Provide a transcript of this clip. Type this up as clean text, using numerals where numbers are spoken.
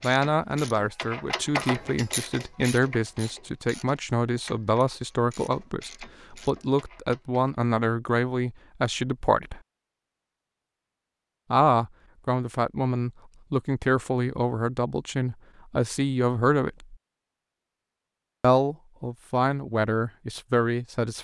Lyanna and the barrister were too deeply interested in their business to take much notice of Bella's hysterical outburst, but looked at one another gravely as she departed. "Ah," groaned the fat woman, looking tearfully over her double chin, "I see you have heard of it. Belle of fine weather is very satisfactory."